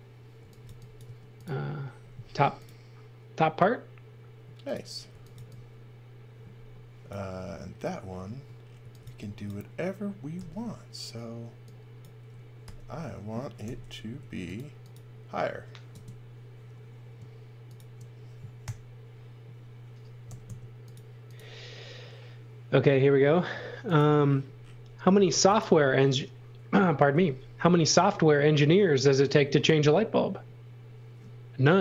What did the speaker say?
top part. Nice. And that one, we can do whatever we want. So I want it to be higher. Okay, here we go. How many software engineers does it take to change a light bulb? None.